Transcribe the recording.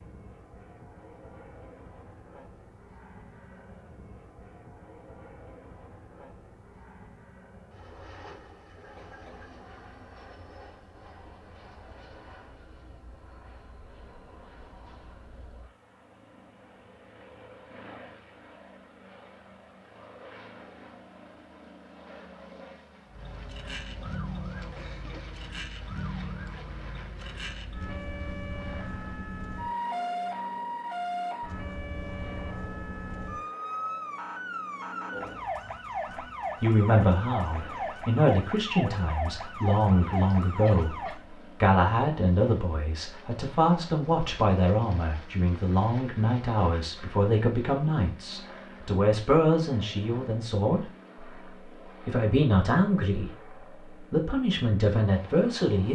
You remember how, in early Christian times, long, long ago, Galahad and other boys had to fast and watch by their armour during the long night hours before they could become knights, to wear spurs and shield and sword? If I be not angry, the punishment of an adversary